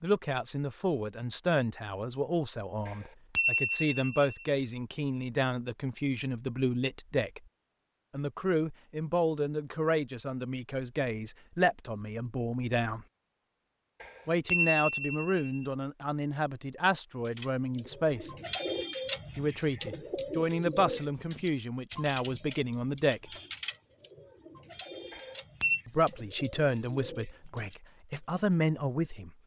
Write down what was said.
The lookouts in the forward and stern towers were also armed. I could see them both gazing keenly down at the confusion of the blue-lit deck. And the crew, emboldened and courageous under Miko's gaze, leapt on me and bore me down. Waiting now to be marooned on an uninhabited asteroid roaming in space. He retreated, joining the bustle and confusion which now was beginning on the deck. Abruptly she turned and whispered, "Greg, if other men are with him,